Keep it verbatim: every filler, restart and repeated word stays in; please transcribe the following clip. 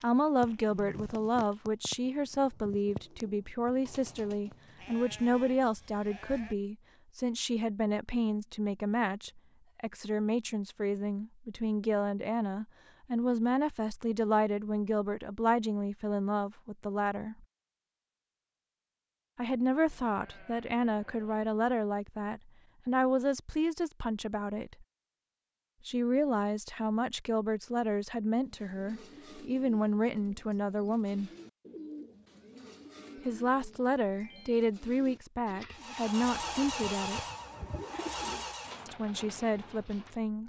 Alma loved Gilbert with a love which she herself believed to be purely sisterly, and which nobody else doubted could be, since she had been at pains to make a match (Exeter matron's phrasing) between Gil and Anna, and was manifestly delighted when Gilbert obligingly fell in love with the latter. I had never thought that Anna could write a letter like that, and I was as pleased as Punch about it. She realized how much Gilbert's letters had meant to her, even when written to another woman. His last letter, dated three weeks back, had not hinted at it when she said flippant things.